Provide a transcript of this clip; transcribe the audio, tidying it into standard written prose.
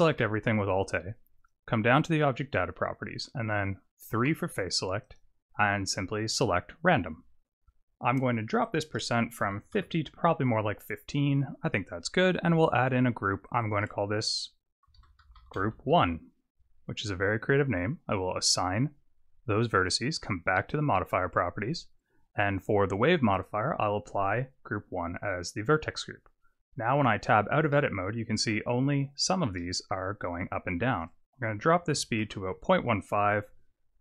select everything with Alt-A, come down to the object data properties, and then 3 for face select, and simply select random. I'm going to drop this % from 50 to probably more like 15. I think that's good, and we'll add in a group. I'm going to call this group 1, which is a very creative name. I will assign those vertices, come back to the modifier properties, and for the wave modifier, I'll apply group 1 as the vertex group. Now when I tab out of edit mode, you can see only some of these are going up and down. I'm going to drop this speed to about 0.15,